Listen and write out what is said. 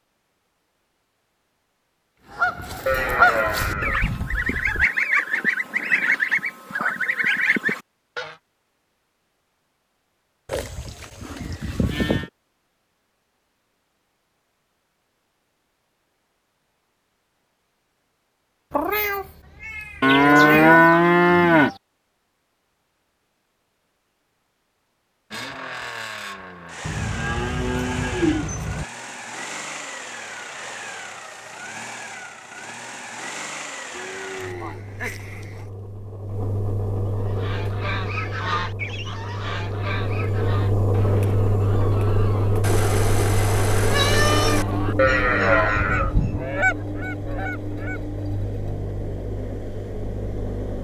(no speech)